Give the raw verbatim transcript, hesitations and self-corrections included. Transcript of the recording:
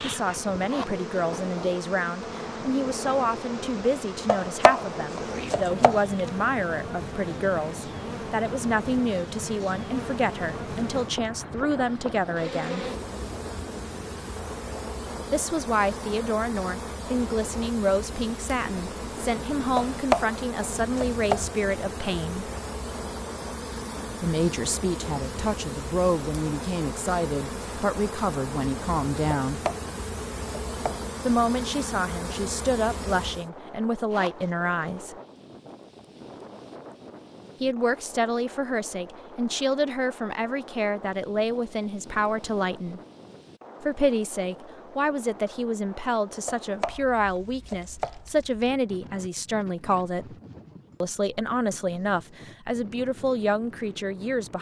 He saw so many pretty girls in a day's round, and he was so often too busy to notice half of them, though he was an admirer of pretty girls, that it was nothing new to see one and forget her until chance threw them together again. This was why Theodora North, in glistening rose-pink satin, sent him home confronting a suddenly raised spirit of pain. The Major's speech had a touch of the brogue when he became excited, but recovered when he calmed down. The moment she saw him, she stood up blushing and with a light in her eyes. He had worked steadily for her sake and shielded her from every care that it lay within his power to lighten. For pity's sake, why was it that he was impelled to such a puerile weakness, such a vanity, as he sternly called it? And honestly enough, as a beautiful young creature years behind